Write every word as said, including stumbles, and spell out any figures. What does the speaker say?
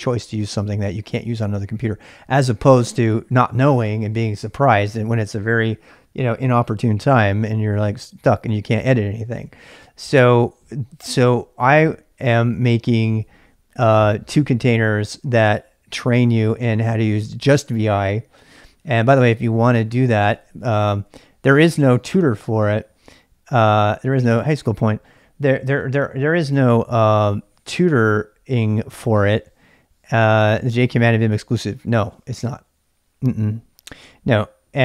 choice to use something that you can't use on another computer, as opposed to not knowing and being surprised and when it's a very, you know, inopportune time and you're like stuck and you can't edit anything. So, so I am making uh, two containers that train you in how to use just V I. And by the way, if you want to do that, um, there is no tutor for it. Uh, there is no high school point. There, there, there, there is no uh, tutoring for it. Uh, the J K Mad Vim exclusive. No, it's not. Mm-mm. No.